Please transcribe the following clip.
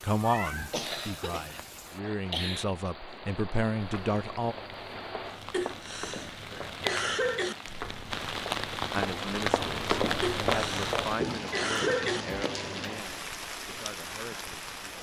"Come on," he cried, rearing himself up and preparing to dart off. Kind of ministers who had the refinement of work in the air of command, which are the heritage